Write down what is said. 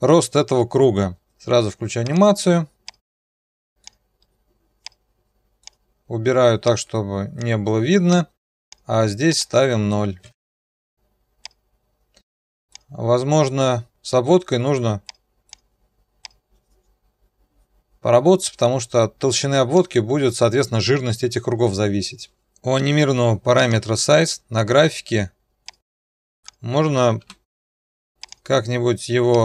рост этого круга. Сразу включу анимацию. Убираю так, чтобы не было видно. А здесь ставим 0. Возможно, с обводкой нужно поработать, потому что от толщины обводки будет, соответственно, жирность этих кругов зависеть. У анимированного параметра size на графике можно как-нибудь его